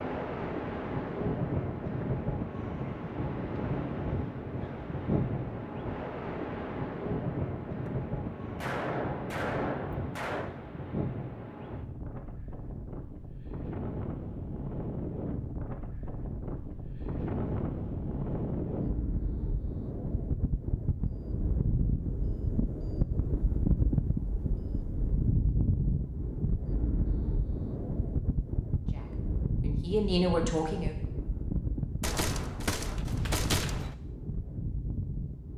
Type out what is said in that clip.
He and Nina were talking